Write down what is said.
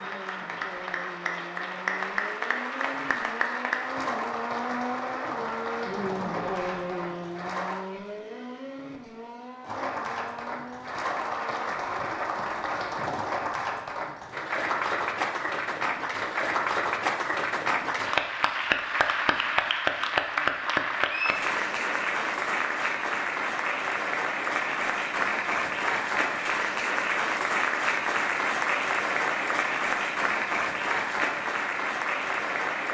(no speech)